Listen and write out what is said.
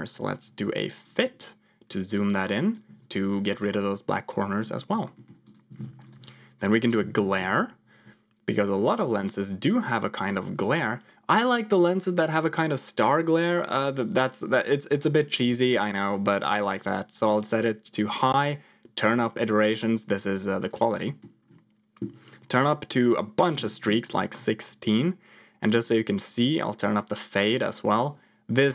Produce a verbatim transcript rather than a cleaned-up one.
So let's do a fit to zoom that in to get rid of those black corners as well. Then we can do a glare, because a lot of lenses do have a kind of glare. I like the lenses that have a kind of star glare. Uh, that's that. It's it's a bit cheesy, I know, but I like that. So I'll set it to high, turn up iterations. This is uh, the quality. Turn up to a bunch of streaks, like sixteen. And just so you can see, I'll turn up the fade as well. This